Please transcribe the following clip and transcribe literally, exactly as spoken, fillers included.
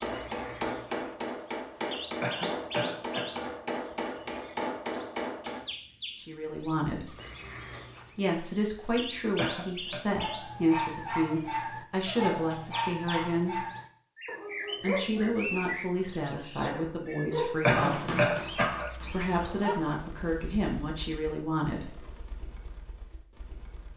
She really wanted. "Yes, it is quite true what Keith said," answered the Queen. "I should have liked to see her again." Uncheedah was not fully satisfied with the boy's free confidence. Perhaps it had not occurred to him what she really wanted.